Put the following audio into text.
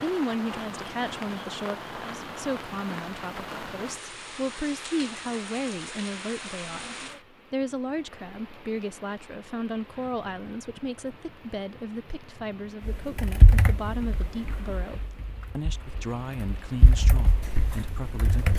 Anyone who tries to catch one of the shortcalls, so common on tropical coasts, will perceive how wary and alert they are. There is a large crab, Birgus latra, found on coral islands, which makes a thick bed of the picked fibers of the coconut at the bottom of a deep burrow. Finished with dry and clean straw, and properly vinted.